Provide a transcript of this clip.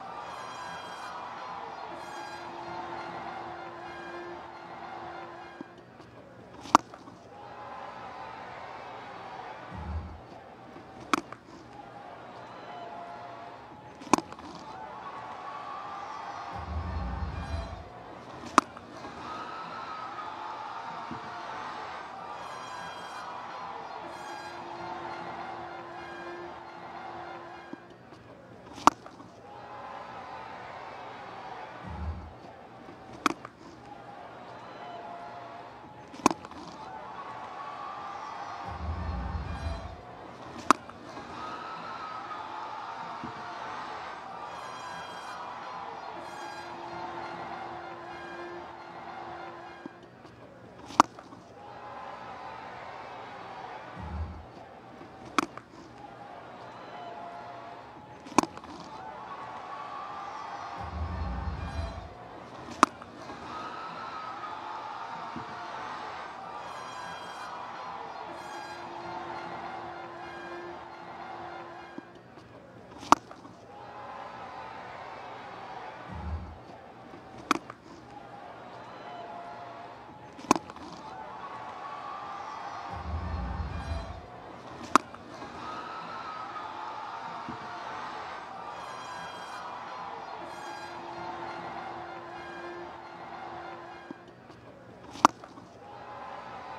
(no speech)